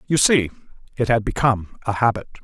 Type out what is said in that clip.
You see, it had become a habit.